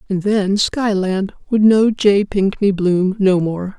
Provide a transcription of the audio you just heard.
and then Skyland would know J. Pinkney Bloom no more.